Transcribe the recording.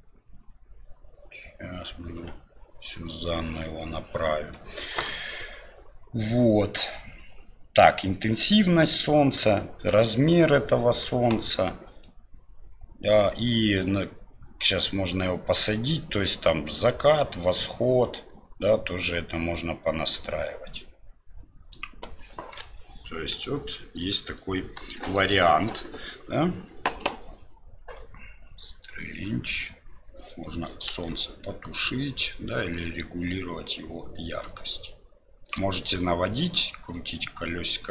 Сейчас мы Сюзанну его направим. Вот. Так, интенсивность Солнца, размер этого Солнца. И сейчас можно его посадить, то есть там закат, восход, да, тоже это можно понастраивать. То есть вот есть такой вариант, да? Strange. Можно Солнце потушить, да, или регулировать его яркость. Можете наводить, крутить колесико